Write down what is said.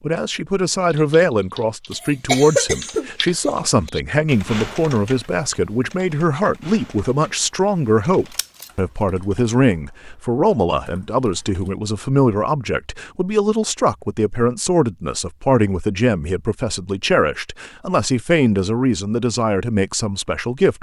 But as she put aside her veil and crossed the street towards him, she saw something hanging from the corner of his basket which made her heart leap with a much stronger hope. Have parted with his ring, for Romola and others to whom it was a familiar object would be a little struck with the apparent sordidness of parting with a gem he had professedly cherished, unless he feigned as a reason the desire to make some special gift